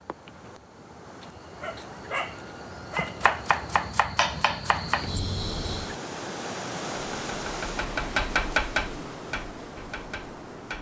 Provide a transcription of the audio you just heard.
(no speech)